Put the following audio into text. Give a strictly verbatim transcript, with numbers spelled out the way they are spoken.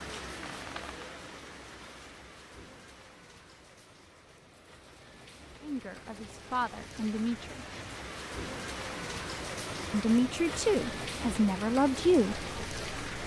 Anger of his father and Dimitri. And Dimitri, too, has never loved you.